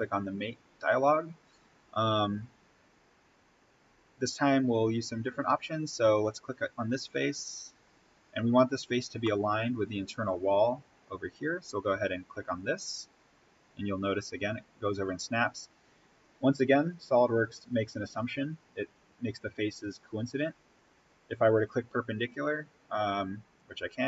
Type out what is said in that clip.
click on the mate dialog. This time we'll use some different options, so let's click on this face, and we want this face to be aligned with the internal wall over here, so we'll go ahead and click on this, and you'll notice again it goes over and snaps. Once again, SOLIDWORKS makes an assumption. It makes the faces coincident. If I were to click perpendicular, which I can,